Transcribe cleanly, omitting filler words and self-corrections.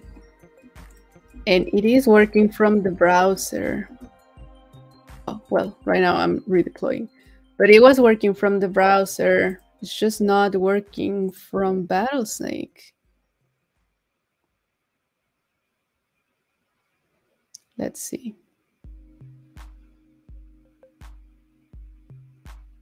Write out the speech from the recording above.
And it is working from the browser. Oh, well, right now I'm redeploying. But it was working from the browser. It's just not working from Battlesnake. Let's see.